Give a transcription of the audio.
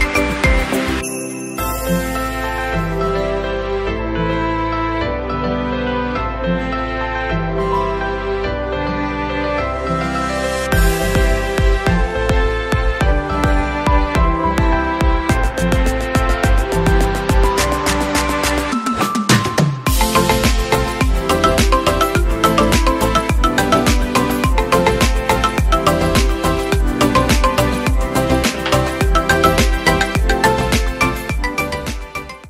(no speech)